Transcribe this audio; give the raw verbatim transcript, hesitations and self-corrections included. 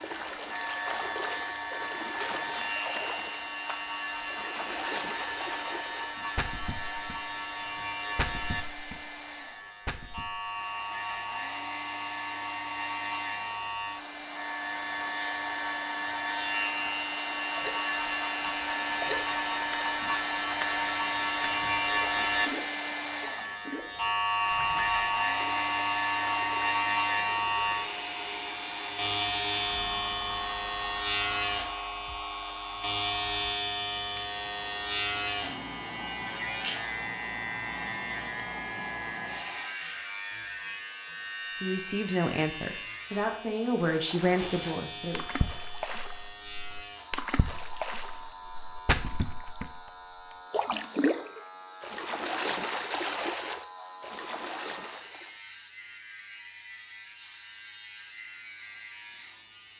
He received no answer. Without saying a word, she ran to the door, but it was too late.